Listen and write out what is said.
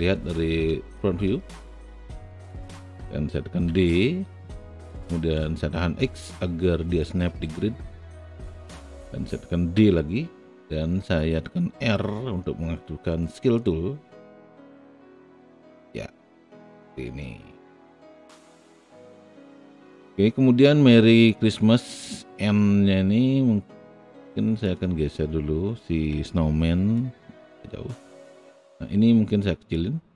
lihat dari front view, dan saya tekan D, kemudian saya tahan X agar dia snap di grid, dan saya tekan D lagi, dan saya tekan R untuk mengaktifkan skill tool. Ya, ini. Oke, kemudian Merry Christmas N-nya ini mungkin saya akan geser dulu si snowman jauh. Nah, ini mungkin saya kecilin